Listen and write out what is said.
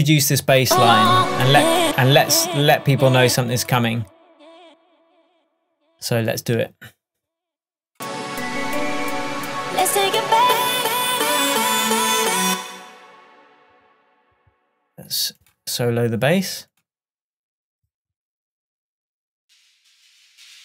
Reduce this bass line and let's let people know something's coming. So let's do it. Let's take it back. Let's solo the bass.